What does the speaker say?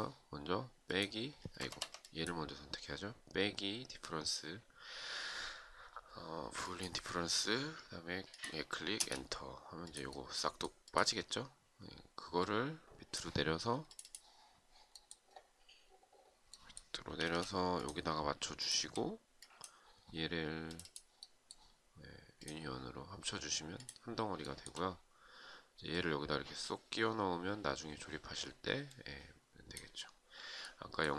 먼저 빼기, 얘를 먼저 선택해야죠. 빼기 디퍼런스, 불린 디퍼런스, 그 다음에 클릭 엔터 하면 이제 요거 싹둑 빠지겠죠. 그거를 밑으로 내려서 여기다가 맞춰주시고 얘를 유니온으로 합쳐주시면 한 덩어리가 되고요. 얘를 여기다 이렇게 쏙 끼워 넣으면 나중에 조립하실 때 되겠죠. 아까